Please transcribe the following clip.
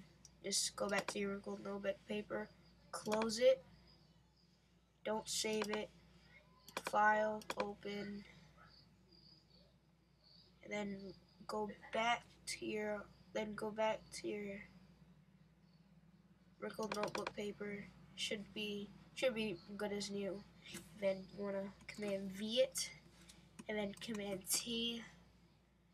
Just go back to your wrinkled notebook paper, close it, don't save it, file, open, and then go back to your wrinkled notebook paper. Should be good as new. Then you want to Command V it, and then Command T,